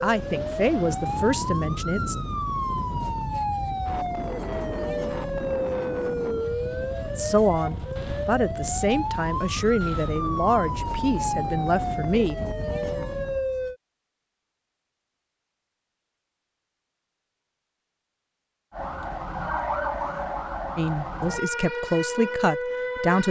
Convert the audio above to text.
I think Faye was the first to mention it. So on, but at the same time assuring me that a large piece had been left for me. Nose is kept closely cut down to